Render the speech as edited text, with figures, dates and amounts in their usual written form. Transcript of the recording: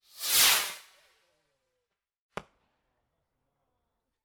(no speech)